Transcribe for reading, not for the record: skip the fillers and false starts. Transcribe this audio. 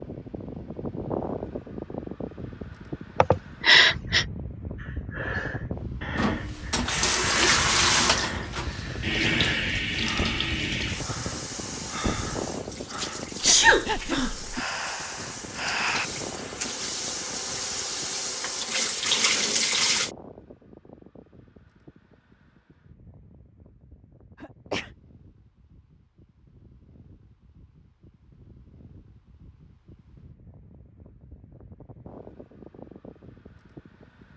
(no speech)